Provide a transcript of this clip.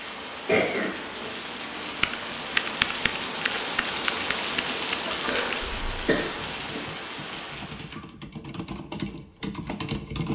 (no speech)